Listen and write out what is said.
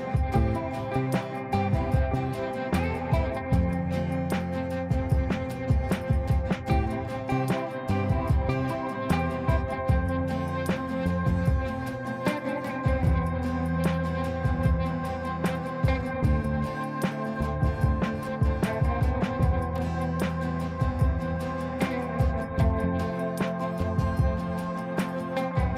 (no speech)